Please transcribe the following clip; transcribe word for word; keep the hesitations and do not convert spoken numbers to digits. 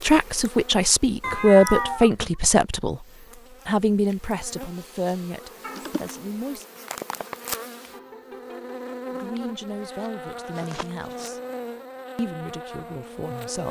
Tracks of which I speak were but faintly perceptible, having been impressed upon the firm yet pleasantly moist green Genoese velvet than anything else, even ridiculed Lord Fawn himself.